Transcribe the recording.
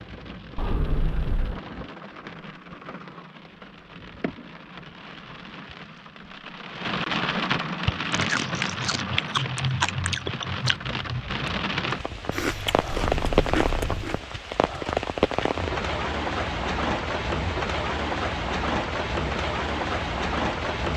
(no speech)